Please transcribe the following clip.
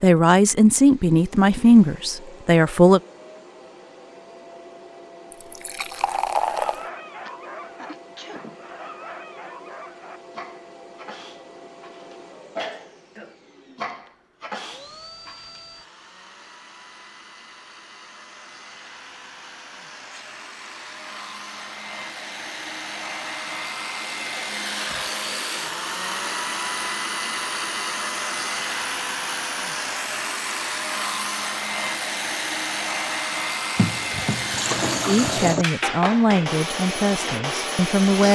They rise and sink beneath my fingers. They are full of... each having its own language and customs, and from the west